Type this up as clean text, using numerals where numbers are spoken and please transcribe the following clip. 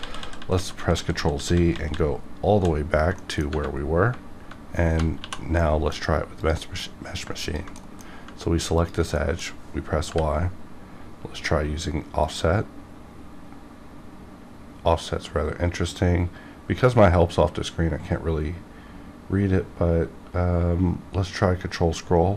Let's press Ctrl-Z and go all the way back to where we were. And now let's try it with Mesh Machine. So we select this edge, we press Y. Let's try using offset. Offset's rather interesting. Because my help's off the screen, I can't really read it, but let's try Control Scroll.